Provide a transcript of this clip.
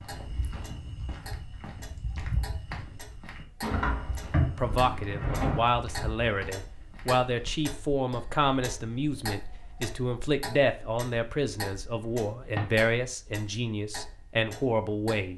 Provocative with the wildest hilarity, while their chief form of commonest amusement is to inflict death on their prisoners of war in various ingenious and horrible ways.